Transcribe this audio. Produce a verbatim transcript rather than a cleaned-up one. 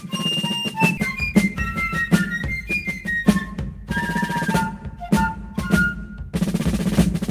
(no speech)